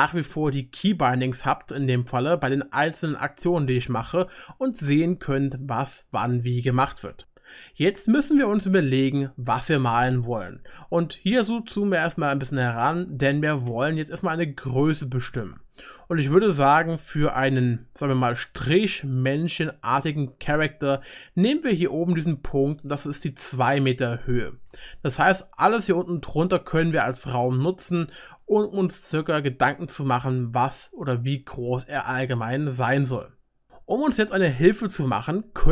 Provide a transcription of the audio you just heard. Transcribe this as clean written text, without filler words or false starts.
nach wie vor die Keybindings habt in dem Falle bei den einzelnen Aktionen, die ich mache und sehen könnt, was wann wie gemacht wird. Jetzt müssen wir uns überlegen, was wir malen wollen. Und hier zoomen wir erstmal ein bisschen heran, denn wir wollen jetzt erstmal eine Größe bestimmen. Und ich würde sagen, für einen, sagen wir mal, strichmännchenartigen Charakter nehmen wir hier oben diesen Punkt und das ist die 2 Meter Höhe. Das heißt, alles hier unten drunter können wir als Raum nutzen, um uns circa Gedanken zu machen, was oder wie groß er allgemein sein soll. Um uns jetzt eine Hilfe zu machen,